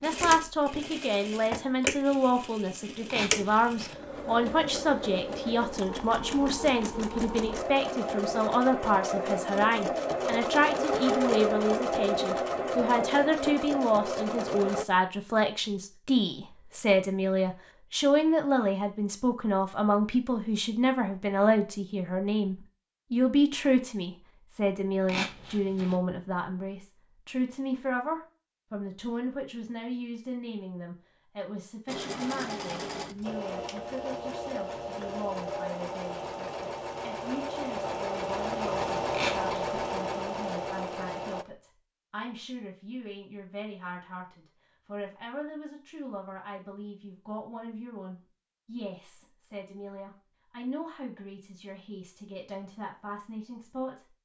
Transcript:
This last topic again led him into the lawfulness of defensive arms, on which subject he uttered much more sense than could have been expected from some other parts of his harangue, and attracted even Waverley's attention, who had hitherto been lost in his own sad reflections. "D," said Amelia, showing that Lily had been spoken of among people who should never have been allowed to hear her name. "You'll be true to me," said Amelia, during the moment of that embrace. "True to me for ever?" From the tone which was now used in naming them, it was sufficiently manifest that Amelia considered herself to be wronged by their very existence. "If you choose to believe all the nonsense Charlie Hopkins believes, I can't help it. I'm sure if you ain't, you're very hard-hearted, for if ever there was a true lover, I believe you've got one of your own." "Yes," said Amelia, "I know how great is your haste to get down to that fascinating spot.